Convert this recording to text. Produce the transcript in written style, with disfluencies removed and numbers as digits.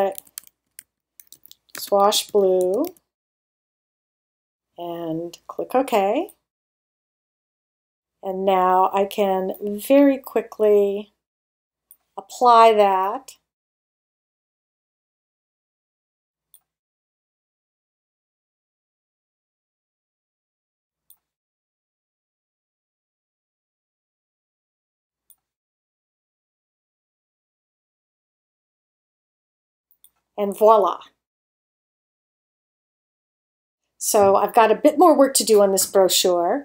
Swash Blue and click OK. And now I can very quickly apply that. And voila. So I've got a bit more work to do on this brochure.